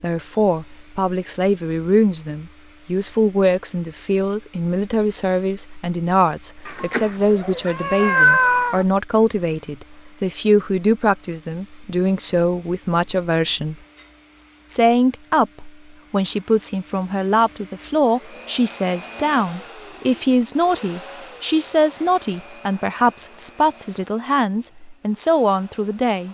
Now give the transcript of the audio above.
Therefore, public slavery ruins them. Useful works in the field, in military service, and in arts, except those which are debasing, are not cultivated, the few who do practice them doing so with much aversion. Saying up. When she puts him from her lap to the floor, she says down. If he is naughty, she says naughty, and perhaps spats his little hands, and so on through the day.